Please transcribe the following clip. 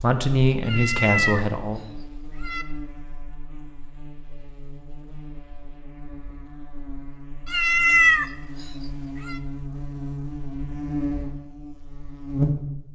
Montagny and his castle had all